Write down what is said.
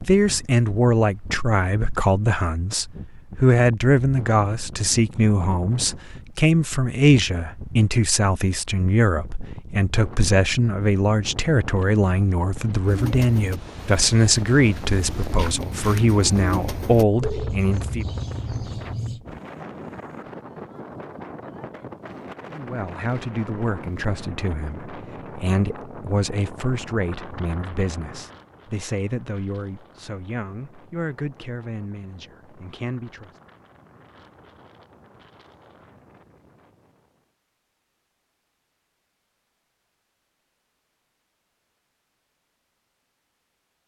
fierce and warlike tribe called the Huns, who had driven the Goths to seek new homes, came from Asia into southeastern Europe and took possession of a large territory lying north of the river Danube. Justinus agreed to this proposal, for he was now old and enfeebled. Well, how to do the work entrusted to him, and was a first-rate man of business. They say that though you're so young, you are a good caravan manager and can be trusted.